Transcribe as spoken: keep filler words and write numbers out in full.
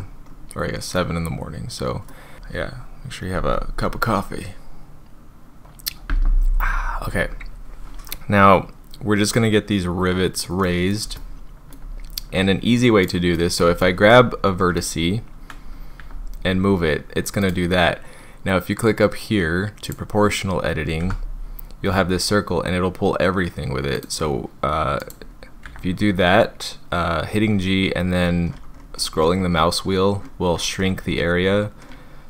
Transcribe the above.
or I guess seven in the morning. So yeah, make sure you have a cup of coffee. Okay, now we're just gonna get these rivets raised, and an easy way to do this, so if I grab a vertice and move it, it's gonna do that. Now if you click up here to proportional editing, you'll have this circle and it'll pull everything with it. So uh, if you do that, uh, hitting G and then scrolling the mouse wheel will shrink the area